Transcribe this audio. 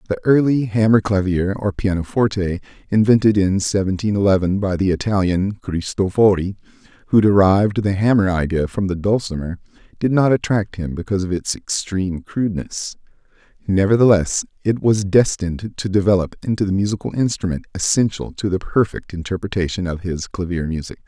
The early hammer-clavier, or pianoforte, invented in 1711 by the Italian Cristofori, who derived the hammer idea from the dulcimer, did not attract him because of its extreme crudeness. Nevertheless, it was destined to develop into the musical instrument essential to the perfect interpretation of his clavier music.